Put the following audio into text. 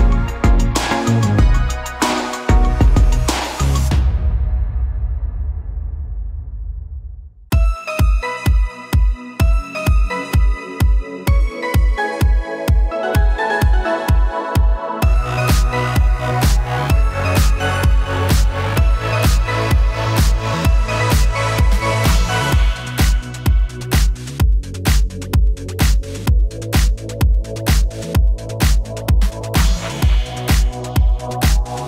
(no speech)